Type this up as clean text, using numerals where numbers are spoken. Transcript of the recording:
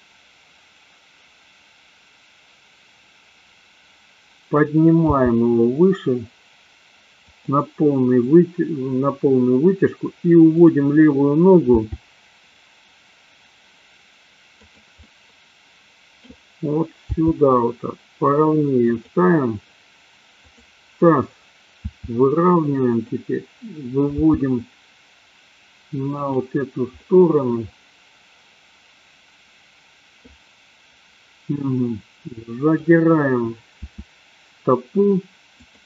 Поднимаем его выше на полную вытяжку и уводим левую ногу вот сюда, вот так, поровнее ставим, таз выравниваем, теперь выводим на вот эту сторону, задираем стопу